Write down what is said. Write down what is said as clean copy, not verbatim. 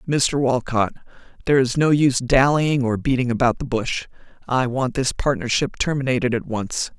Mr. Walcott, there is no use dallying or beating about the bush. I want this partnership terminated at once.